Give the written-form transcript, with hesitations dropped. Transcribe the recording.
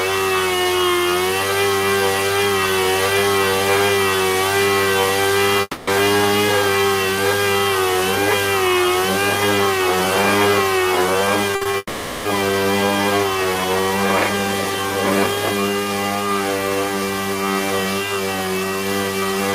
(no speech)